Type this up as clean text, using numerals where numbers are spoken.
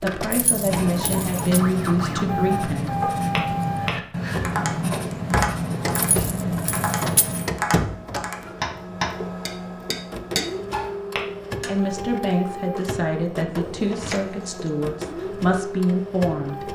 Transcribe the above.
The price of admission has been reduced to 3 cents. And Mr. Banks had decided that the 2 circuit stewards must be informed